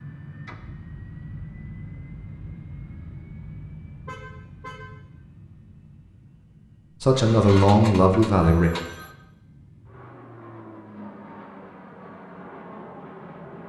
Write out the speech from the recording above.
Such another long, lovely valley, Rick.